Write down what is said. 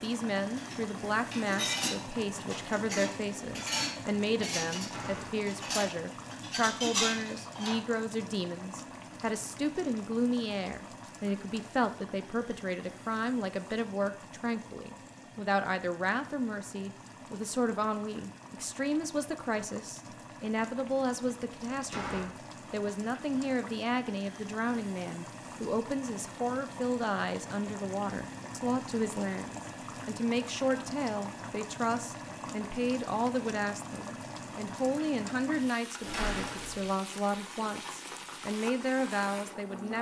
These men threw the black masks of paste which covered their faces, and made of them, at fear's pleasure, charcoal burners, negroes, or demons, had a stupid and gloomy air, and it could be felt that they perpetrated a crime like a bit of work tranquilly, without either wrath or mercy, with a sort of ennui. Extreme as was the crisis, inevitable as was the catastrophe, there was nothing here of the agony of the drowning man, who opens his horror-filled eyes under the water, sloth to his lands. And to make short tale, they trust, and paid all that would ask them, and wholly 100 knights departed with Sir Launcelot at once, and made their avows they would never